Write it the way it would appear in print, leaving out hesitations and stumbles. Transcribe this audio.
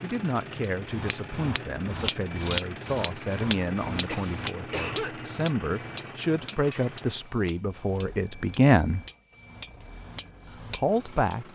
He did not care to disappoint them if the February thaw setting in on the 24th of December should break up the spree before it began. Called back